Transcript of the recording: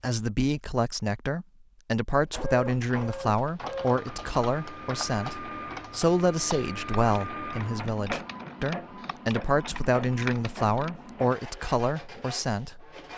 as the bee collects nectar and departs without injuring the flower or its color or scent, so let a sage dwell in his village and departs without injuring the flower or its color or scent,